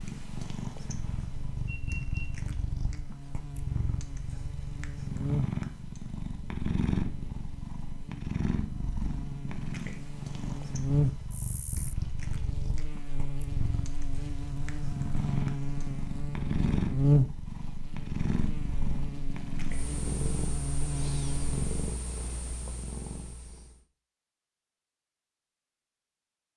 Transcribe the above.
(no speech)